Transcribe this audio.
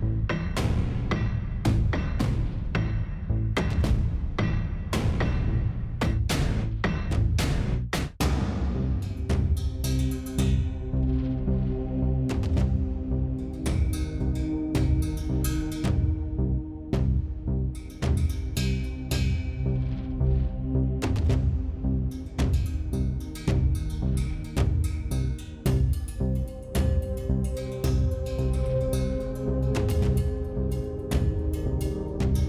(no speech)